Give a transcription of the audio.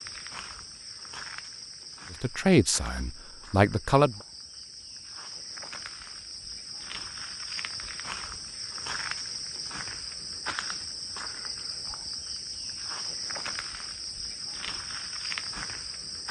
Just a trade sign, like the colored...